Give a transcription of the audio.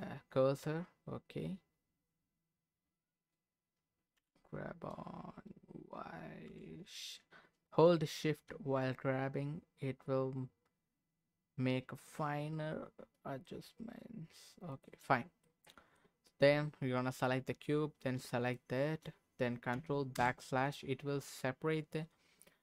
cursor. Okay, grab on hold shift while grabbing. It will make finer adjustments. Okay, fine. Then we're gonna select the cube, then select that, then control \, it will separate the